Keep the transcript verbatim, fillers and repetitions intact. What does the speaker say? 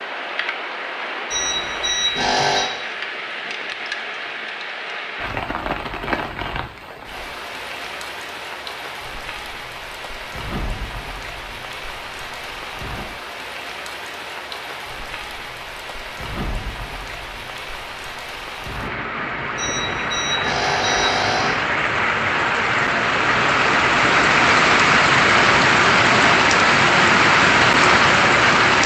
(no speech)